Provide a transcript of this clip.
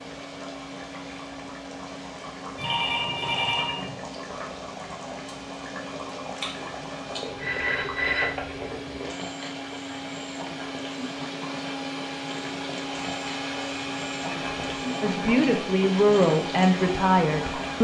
Beautifully rural and retired.